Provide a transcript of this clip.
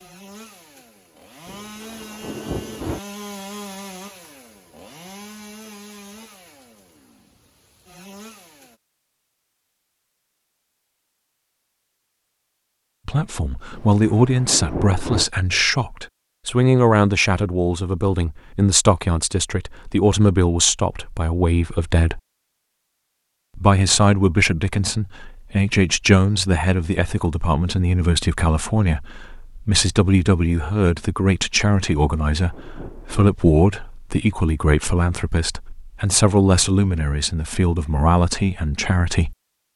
Platform while the audience sat breathless and shocked. Swinging around the shattered walls of a building in the Stockyards district, the automobile was stopped by a wave of dead. By his side were Bishop Dickinson, H.H. Jones, the head of the ethical department in the University of California, Mrs. W.W. Hurd, the great charity organizer, Philip Ward, the equally great philanthropist, and several lesser luminaries in the field of morality and charity.